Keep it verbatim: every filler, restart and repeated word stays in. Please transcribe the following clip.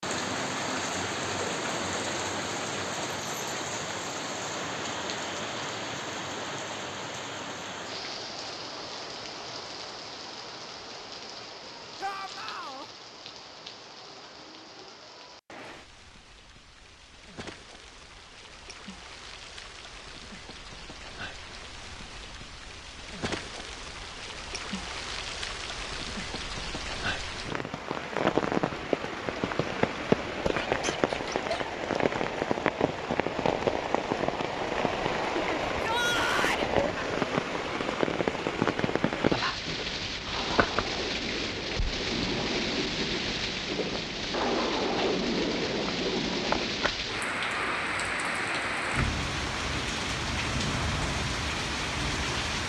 (no speech)